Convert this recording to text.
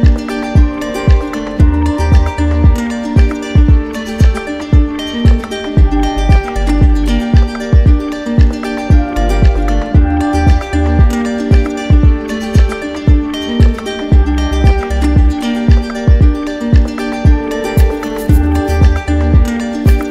(no speech)